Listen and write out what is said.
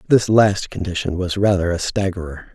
This last condition was rather a staggerer.